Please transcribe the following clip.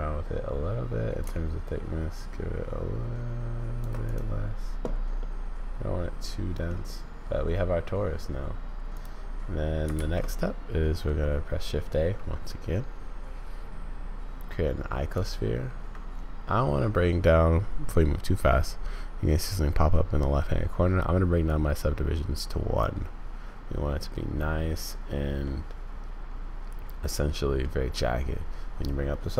with it a little bit in terms of thickness. Give it a little bit less. I don't want it too dense. But we have our torus now. And then the next step is we're going to press Shift A once again. Create an icosphere. I don't want to bring down, before you move too fast, you can see something pop up in the left hand corner. I'm going to bring down my subdivisions to 1. We want it to be nice and essentially very jagged. When you bring up the